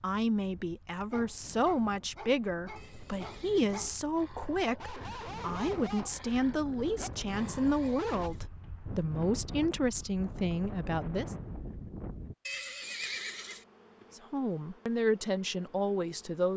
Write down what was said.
I may be ever so much bigger, but he is so quick I wouldn't stand the least chance in the world." The most interesting thing about this is home, and their attention always to those